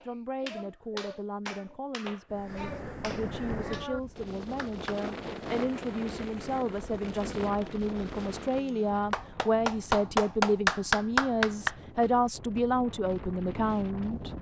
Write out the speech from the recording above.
John Braden had called at the London and Colonies Bank, of which he, Mr. Chilstern, was manager, and introducing himself as having just arrived in England from Australia, where he said he had been living for some years, had asked to be allowed to open an account.